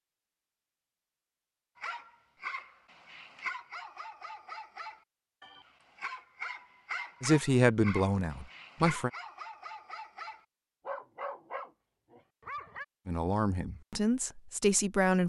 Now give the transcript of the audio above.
As if he had been blown out. My friend and alarm him. Stacy Brown and